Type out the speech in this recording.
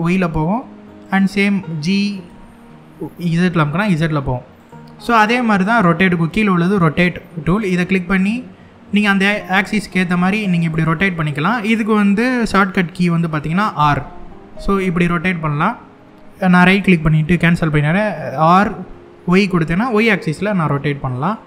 While போகும். And same G இசட்டில் அமுக்குனா இசட்டில் போகும். So அதே மாதிரி தான் ரொட்டேட்டுக்கு கீழே உள்ளது ரொட்டேட் டூல். இதை கிளிக் பண்ணி நீங்கள் அந்த ஆக்சிஸ்க்கு ஏற்ற மாதிரி நீங்கள் இப்படி ரொட்டேட் பண்ணிக்கலாம். இதுக்கு வந்து ஷார்ட்கட் கீ வந்து பார்த்திங்கன்னா ஆர். ஸோ இப்படி ரொட்டேட் பண்ணலாம். நான் ரைட் கிளிக் பண்ணிவிட்டு கேன்சல் பண்ணிடுறேன். ஆர் ஒய் கொடுத்தேன்னா ஒய் ஆக்சிஸில் நான் ரொட்டேட் பண்ணலாம்.